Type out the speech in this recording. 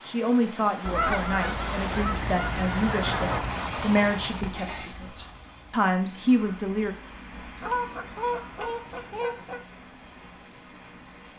She only thought you a poor knight, and agreed that, as you wished it, the marriage should be kept secret. At times he was delirious.